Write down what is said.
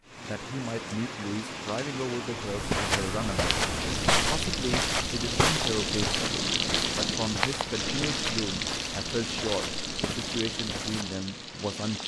that he might meet Louise driving over the hills in her runabout. Possibly it is interrogation, but from his continuous gloom I felt sure the situation between them was unchanged.